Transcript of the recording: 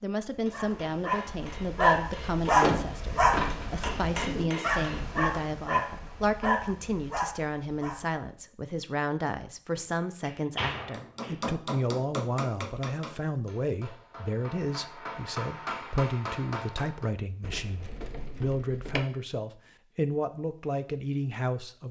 There must have been some damnable taint in the blood of the common ancestors, a spice of the insane and the diabolical. Larkin continued to stare on him in silence with his round eyes for some seconds after. It took me a long while, but I have found the way. There it is, he said, pointing to the typewriting machine. Mildred found herself in what looked like an eating house of